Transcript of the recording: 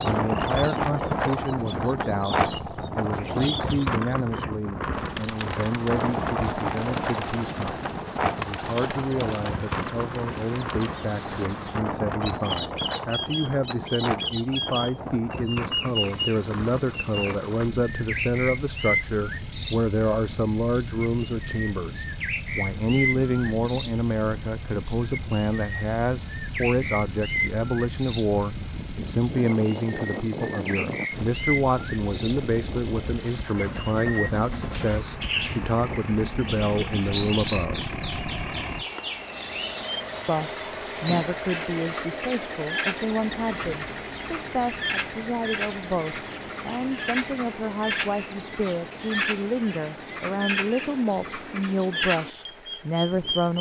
When the entire Constitution was worked out, it was agreed to unanimously, and it was then ready to be presented to the peace conference. It is hard to realize that the telephone only dates back to 1875. After you have descended 85 feet in this tunnel, there is another tunnel that runs up to the center of the structure, where there are some large rooms or chambers. Why any living mortal in America could oppose a plan that has for its object the abolition of war is simply amazing to the people of Europe. Mr. Watson was in the basement with an instrument trying without success to talk with Mr. Bell in the room above. Boss never could be as distasteful as they once had been. His Beth had presided over both, and something of her housewifely spirit seemed to linger around the little mop in the old brush, never thrown away.